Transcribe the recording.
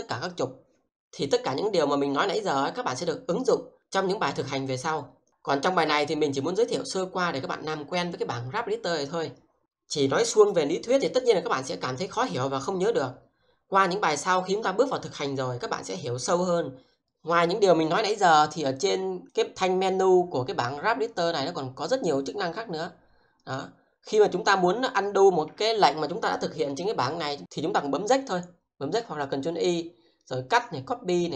cả các trục thì tất cả những điều mà mình nói nãy giờ các bạn sẽ được ứng dụng trong những bài thực hành về sau. Còn trong bài này thì mình chỉ muốn giới thiệu sơ qua để các bạn làm quen với cái bảng Graph Editor này thôi. Chỉ nói suông về lý thuyết thì tất nhiên là các bạn sẽ cảm thấy khó hiểu và không nhớ được. Qua những bài sau khi chúng ta bước vào thực hành rồi các bạn sẽ hiểu sâu hơn. Ngoài những điều mình nói nãy giờ thì ở trên cái thanh menu của cái bảng Graph Editor này nó còn có rất nhiều chức năng khác nữa. Đó. Khi mà chúng ta muốn undo một cái lệnh mà chúng ta đã thực hiện trên cái bảng này thì chúng ta cũng bấm Z thôi. Bấm Z hoặc là Ctrl Y rồi cắt này, copy này.